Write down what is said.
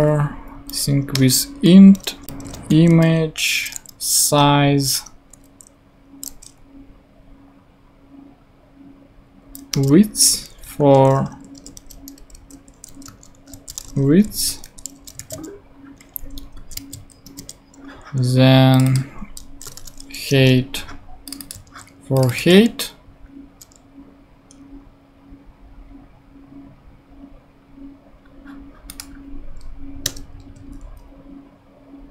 sync with int image size width for width, then height for height,